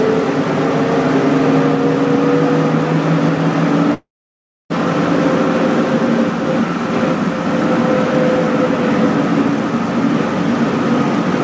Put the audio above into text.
(no speech)